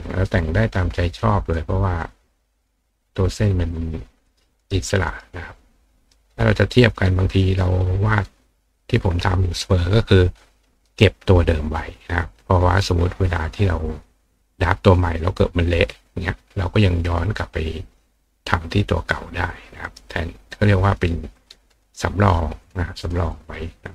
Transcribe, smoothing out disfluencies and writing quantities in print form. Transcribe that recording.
แล้วแต่งได้ตามใจชอบเลยเพราะว่าตัวเส้นมันอิสระนะครับถ้าเราจะเทียบกันบางทีเราวาดที่ผมทำอยู่เสมอก็คือเก็บตัวเดิมไว้นะครับเพราะว่าสมมุติเวลาที่เราดับตัวใหม่แล้วเกิดมันเละเนี่ยเราก็ยังย้อนกลับไปทำที่ตัวเก่าได้นะครับแทนเขาเรียกว่าเป็นสำรองนะครับสำรองไว้นะ